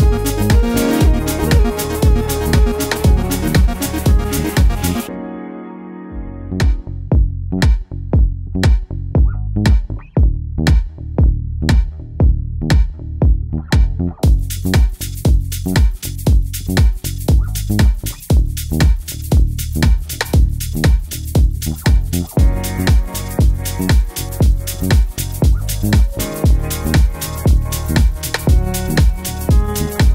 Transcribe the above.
(no speech)